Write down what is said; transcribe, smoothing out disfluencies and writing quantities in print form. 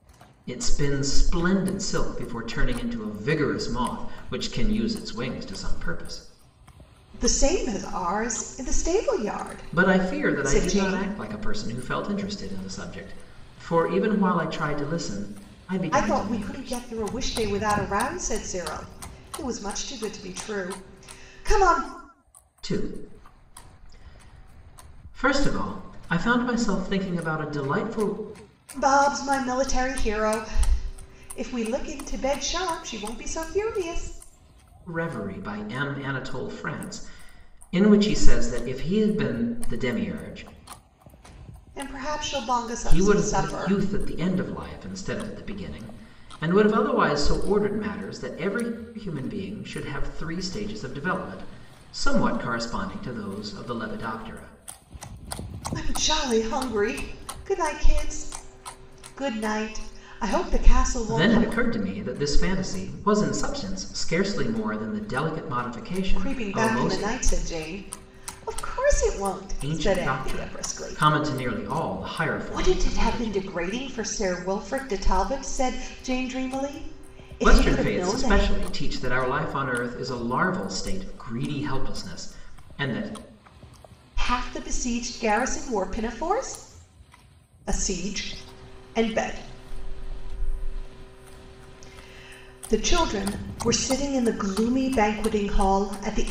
It spins splendid silk before turning into a vigorous moth, which can use its wings to some purpose. The same as ours in the stable yard. But I fear that I do not act like a person who felt interested in the subject. For even while I tried to listen, I thought we couldn't get through a wish day without a round, said Cyril. It was much too good to be true. Come on. 2. First of all, I found myself thinking about a delightful... Bob's my military hero. If we look into bed sharp, she won't be so furious. Reverie by M. Anatole France, in which he says that if he had been the demiurge, and perhaps she'll bong us up he would have had youth at the end of life instead of at the beginning, and would have otherwise so ordered matters that every human being should have 3 stages of development, somewhat corresponding to those of the Lepidoptera. I'm jolly hungry. Good night, kids. Good night. I hope the castle won't... Then it occurred to me that this fantasy was in substance scarcely more than the delicate modification creeping back in the night, said Jane. Of course it won't, said Anthea briskly. Common to nearly all the higher forms. Wouldn't it have been degrading for Sir Wilfrid de Talbot, said Jane dreamily. Western faiths especially teach that our life on Earth is a larval state of greedy helplessness, and that... Half the besieged garrison wore pinafores, a siege, and bed. The children were sitting in the gloomy banqueting hall at the